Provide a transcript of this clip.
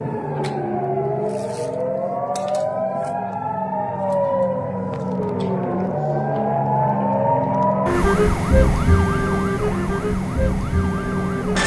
(no speech)